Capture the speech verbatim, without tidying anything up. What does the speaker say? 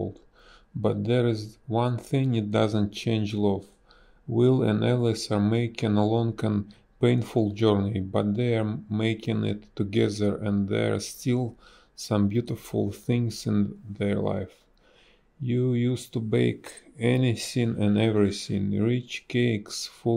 But there is one thing it doesn't change, love. Will and Alice are making a long and painful journey, but they are making it together, and there are still some beautiful things in their life. You used to bake anything and everything, rich cakes full